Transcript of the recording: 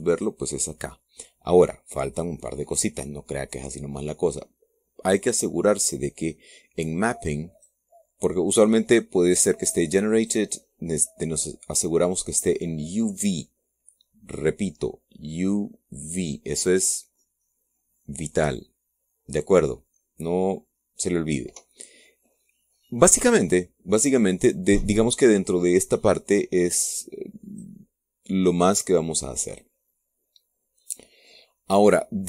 verlo, pues es acá. Ahora, faltan un par de cositas, no crea que es así nomás la cosa. Hay que asegurarse de que en mapping, porque usualmente puede ser que esté generated, nos aseguramos que esté en UV. Repito, UV, eso es vital, ¿de acuerdo? No se le olvide. Básicamente, digamos que dentro de esta parte es lo más que vamos a hacer. Ahora,